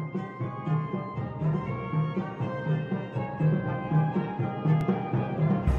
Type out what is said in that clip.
(no speech)